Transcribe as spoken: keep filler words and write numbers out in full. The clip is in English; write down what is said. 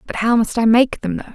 But how must I make them, though?